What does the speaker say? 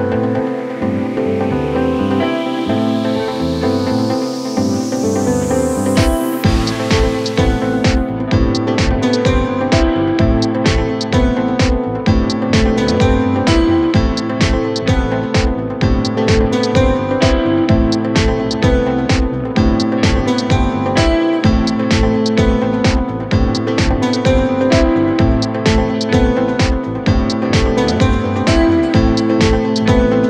(no speech)